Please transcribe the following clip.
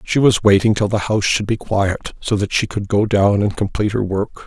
She was waiting till the house should be quiet so that she could go down and complete her work.